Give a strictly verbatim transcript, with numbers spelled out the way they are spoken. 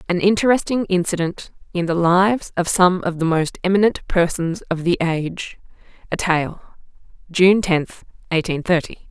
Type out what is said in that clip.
an interesting incident in the lives of some of the most eminent persons of the age. A tale. June tenth, eighteen thirty.